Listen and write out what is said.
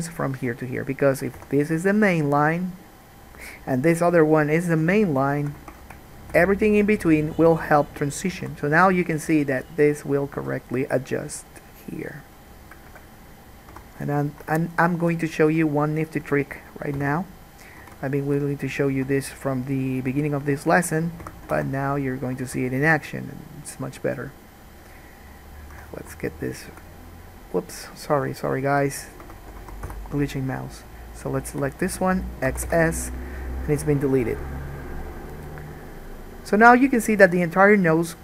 from here to here, because if this is the main line and this other one is the main line, everything in between will help transition. So now you can see that this will correctly adjust here. And I'm going to show you one nifty trick right now. I've been willing to show you this from the beginning of this lesson, but now you're going to see it in action, and it's much better. Let's get this. Whoops, sorry guys, glitching mouse. So let's select this one, XS, and it's been deleted. So now you can see that the entire nose